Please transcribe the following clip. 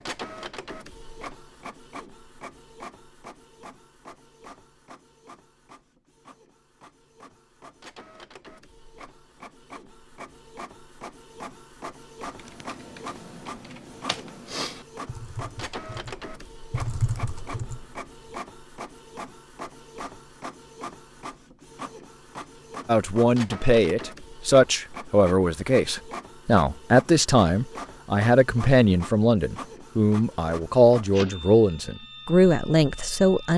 Out one to pay it. Such, however, was the case. Now, at this time, I had a companion from London, whom I will call George Rowlandson. Grew at length so